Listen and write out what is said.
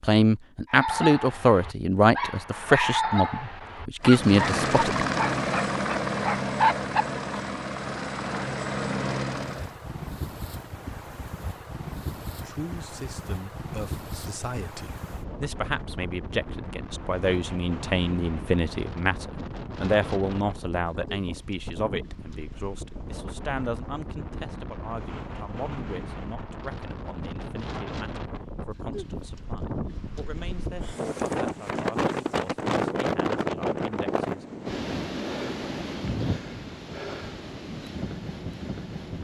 claim an absolute authority and right as the freshest modern, which gives me a despotic... True system of society. This perhaps may be objected against by those who maintain the infinity of matter, and therefore will not allow that any species of it can be exhausted. This will stand as an uncontestable argument that our modern wits are not to reckon upon the infinity of matter for a constant supply. What remains therefore is that our particle force must be handled like indexes